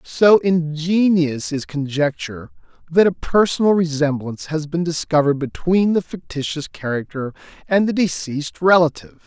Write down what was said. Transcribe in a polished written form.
So ingenious is conjecture that a personal resemblance has been discovered between the fictitious character and the deceased relative.